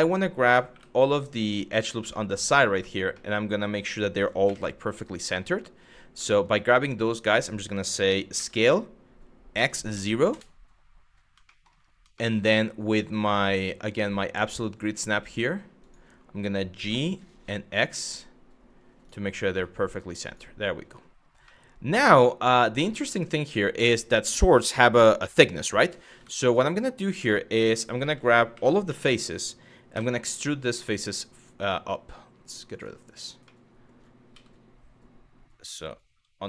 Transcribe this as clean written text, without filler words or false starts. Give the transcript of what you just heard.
I want to grab all of the edge loops on the side right here, and I'm going to make sure that they're all like perfectly centered. So by grabbing those guys, I'm just going to say scale X0. And then with my, again, my absolute grid snap here, I'm going to G and X to make sure they're perfectly centered. There we go. Now, the interesting thing here is that swords have a thickness, right? So what I'm going to do here is I'm going to grab all of the faces. I'm going to extrude these faces up. Let's get rid of this. So